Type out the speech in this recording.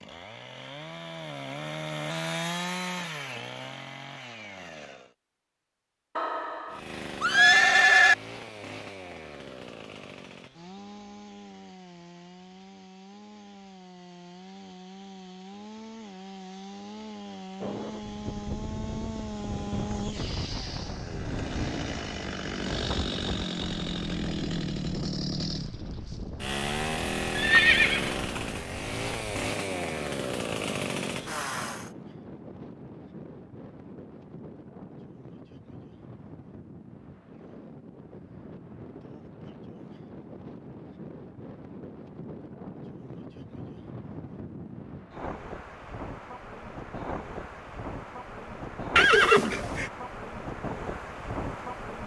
(no speech)